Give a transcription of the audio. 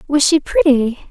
Was she pretty?